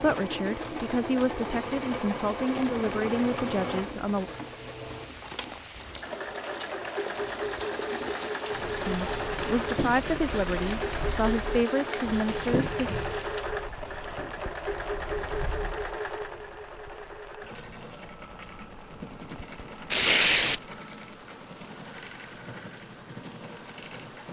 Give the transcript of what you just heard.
But Richard, because he was detected in consulting and deliberating with the judges on the was deprived of his liberty, saw his favorites, his ministers, his